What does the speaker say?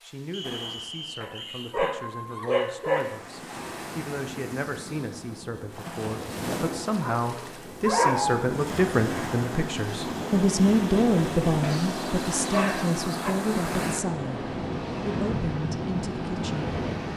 She knew that it was a sea serpent from the pictures in her roll of storybooks, even though she had never seen a sea serpent before. But somehow, this sea serpent looked different than the pictures. There was no door at the bottom, but the staircase was boarded up at the side. It opened into the kitchen.